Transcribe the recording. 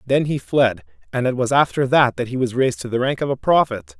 Then he fled, and it was after that he was raised to the rank of a prophet.